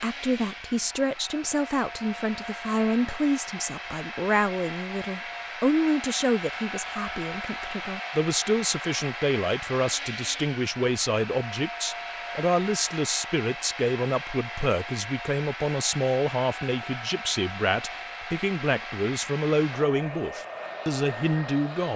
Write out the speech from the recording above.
After that he stretched himself out in front of the fire and pleased himself by growling a little, only to show that he was happy and comfortable. There was still sufficient daylight for us to distinguish wayside objects, and our listless spirits gave an upward perk as we came upon a small half-naked gypsy brat picking blackberries from a low-growing bush. As a Hindu god.